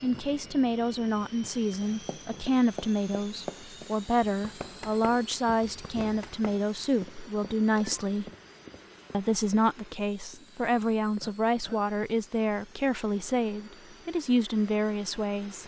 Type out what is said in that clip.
In case tomatoes are not in season, a can of tomatoes, or better, a large-sized can of tomato soup will do nicely. This is not the case, for every ounce of rice water is there carefully saved. It is used in various ways.